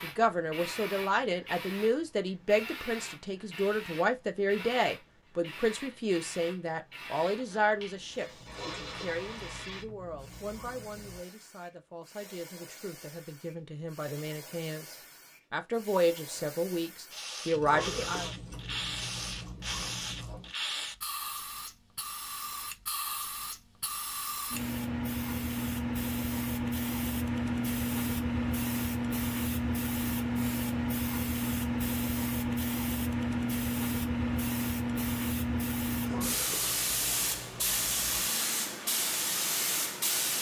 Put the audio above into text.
The governor was so delighted at the news that he begged the prince to take his daughter to wife that very day. But the prince refused, saying that all he desired was a ship which would carry him to see the world. One by one he laid aside the false ideas of the truth that had been given to him by the Manichaeans. After a voyage of several weeks, he arrived at the island.